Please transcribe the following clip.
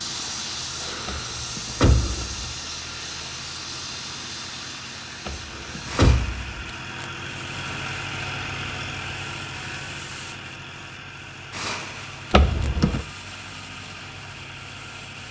(no speech)